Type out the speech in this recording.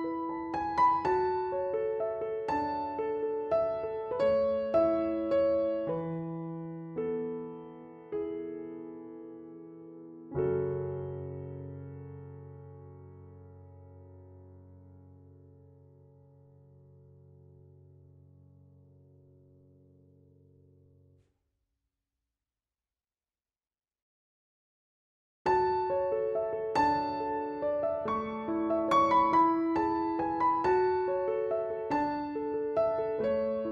(no speech)